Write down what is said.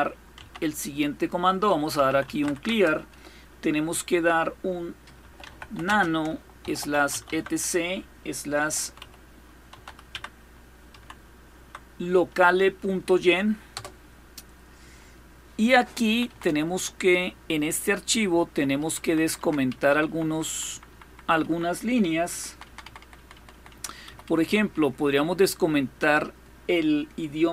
el siguiente comando. Vamos a dar aquí un clear. Tenemos que dar un nano /etc /locale.gen, y aquí tenemos que, en este archivo tenemos que descomentar algunas líneas. Por ejemplo, podríamos descomentar el idioma